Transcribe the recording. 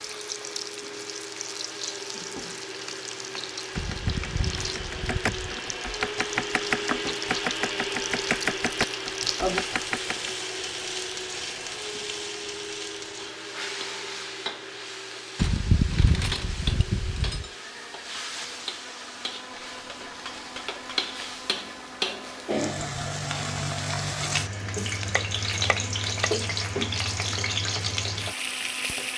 (no speech)